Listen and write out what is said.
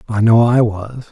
I know I was.